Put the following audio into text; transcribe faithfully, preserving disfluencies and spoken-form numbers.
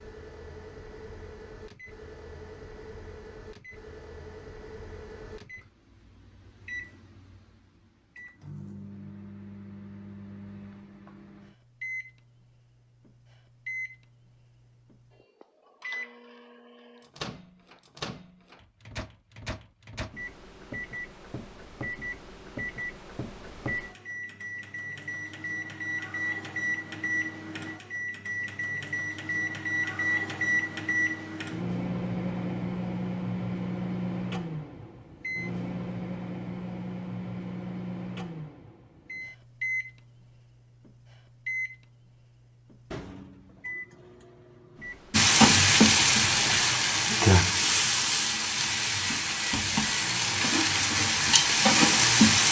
Okay.